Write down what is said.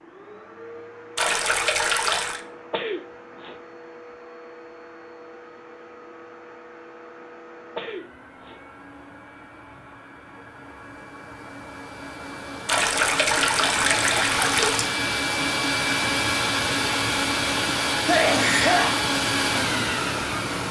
(no speech)